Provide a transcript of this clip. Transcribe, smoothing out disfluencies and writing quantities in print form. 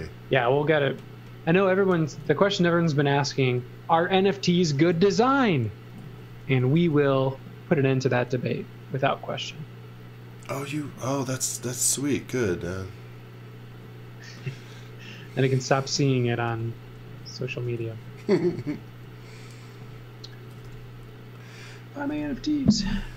Yeah, we'll get it. I know the question everyone's been asking, are NFTs good design? And we will put an end to that debate without question. Oh, that's sweet. Good. And I can stop seeing it on social media. Buy my NFTs.